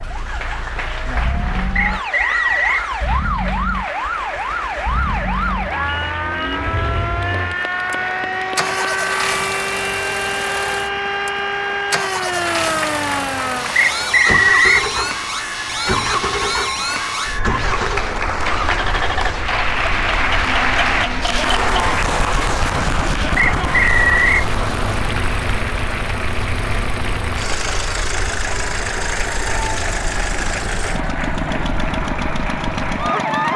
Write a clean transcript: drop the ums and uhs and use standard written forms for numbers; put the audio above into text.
(no speech)